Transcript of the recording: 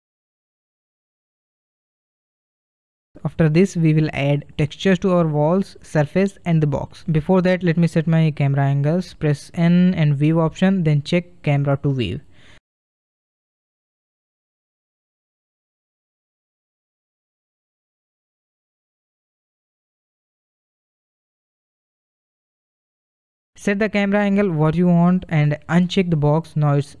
After this, we will add textures to our walls, surface and the box. Before that, let me set my camera angles. Press N and view option, then check camera to view. Set the camera angle what you want and uncheck the box. Now it's